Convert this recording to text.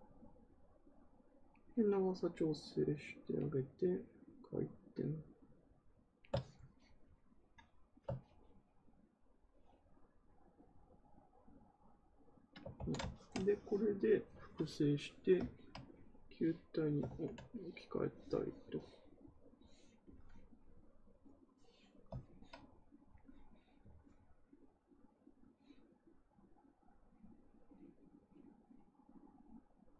나와서調整してあげて回転。で、これで複製して球体に置き換えたいと。